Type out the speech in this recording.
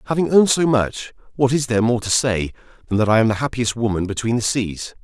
Having earned so much, what is there more to say than that I am the happiest woman between the seas?